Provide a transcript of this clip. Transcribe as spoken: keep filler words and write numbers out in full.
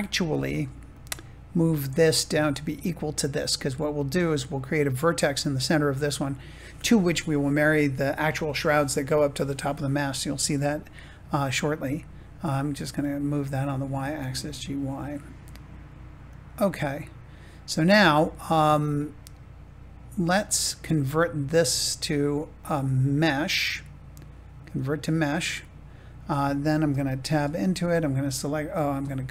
actually move this down to be equal to this, because what we'll do is we'll create a vertex in the center of this one, to which we will marry the actual shrouds that go up to the top of the mast. You'll see that uh, shortly. Uh, I'm just going to move that on the y-axis, G Y. Okay, so now um, let's convert this to a mesh. Convert to mesh. Uh, then I'm going to tab into it. I'm going to select, oh, I'm going to